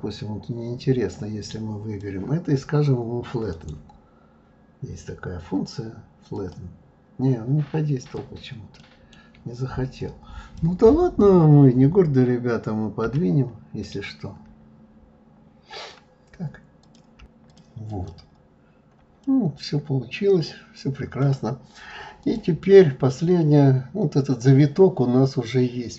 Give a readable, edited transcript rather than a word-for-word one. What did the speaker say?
Допустим, вот мне интересно, если мы выберем это и скажем ему flatten. Есть такая функция flatten. Не, он не подействовал почему-то. Не захотел. Ну да ладно, мы не гордые ребята, мы подвинем, если что. Так. Вот. Ну, все получилось, все прекрасно. И теперь последнее, вот этот завиток у нас уже есть.